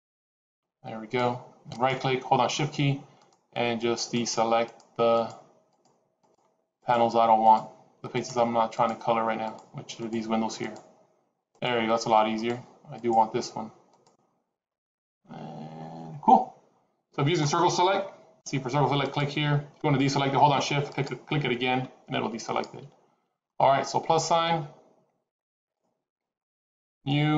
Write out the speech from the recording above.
There we go. Right click, hold down Shift key, and just deselect the panels I don't want, the faces I'm not trying to color right now, which are these windows here. There you go, that's a lot easier. I do want this one. And cool. So if you're using circle select, see for circle select, click here. If you want to deselect it, hold down Shift, click it again, and it'll deselect it. All right, so plus sign, new.